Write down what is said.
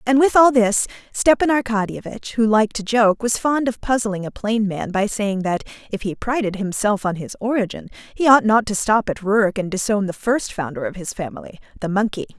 And with all this, Stepan Arkadyevitch, who liked to joke, was fond of puzzling a plain man by saying that, if he prided himself on his origin, he ought not to stop at Rurik and disown the first founder of his family, the monkey.